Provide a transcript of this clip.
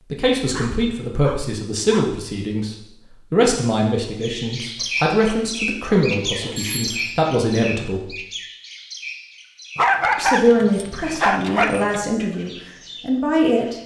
The case was complete for the purposes of the civil proceedings. The rest of my investigations had reference to the criminal prosecution that was inevitable. You severely pressed on me at the last interview, and by it,